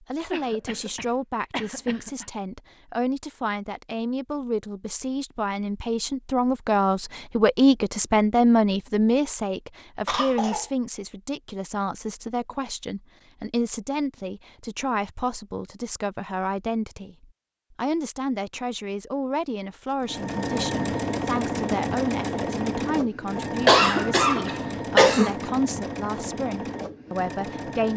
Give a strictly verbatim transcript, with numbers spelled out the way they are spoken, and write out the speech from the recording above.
A little later she strolled back to the Sphinx's tent, only to find that amiable Riddle besieged by an impatient throng of girls who were eager to spend their money for the mere sake of hearing the Sphinx's ridiculous answers to their questions, and incidentally to try if possible to discover her identity. I understand their treasury is already in a flourishing condition, thanks to their own efforts and the timely contribution I received after their concert last spring. However, gain